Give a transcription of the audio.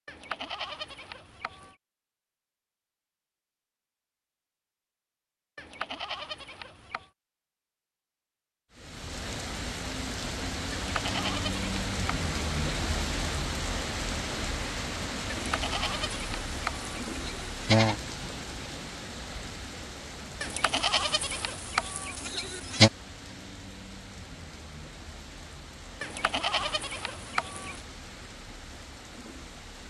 (no speech)